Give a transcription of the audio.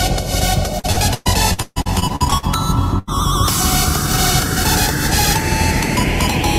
(no speech)